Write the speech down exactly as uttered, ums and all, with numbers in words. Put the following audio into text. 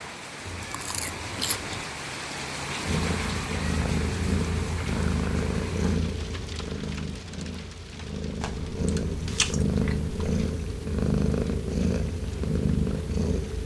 (no speech)